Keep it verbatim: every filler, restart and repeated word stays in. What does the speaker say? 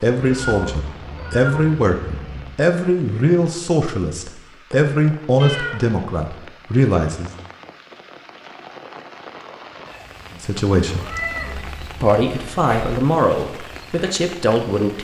every soldier, every worker, every real socialist, every honest Democrat realizes situation. Party at five on the morrow with a chipped old wooden